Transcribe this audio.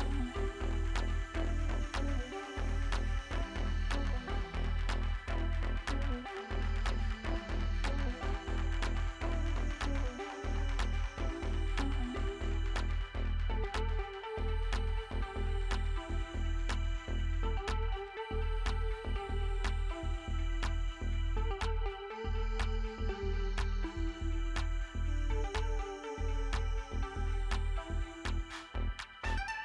(no speech)